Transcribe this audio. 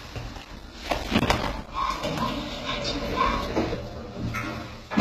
(no speech)